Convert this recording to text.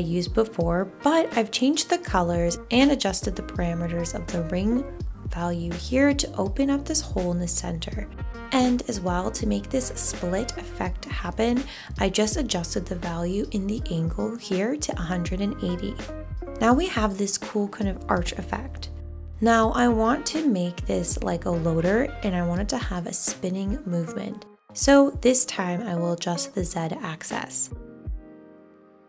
I used before, but I've changed the colors and adjusted the parameters of the ring value here to open up this hole in the center. And as well, to make this split effect happen, I just adjusted the value in the angle here to 180. Now we have this cool kind of arch effect. Now I want to make this like a loader, and I want it to have a spinning movement. So this time I will adjust the Z axis.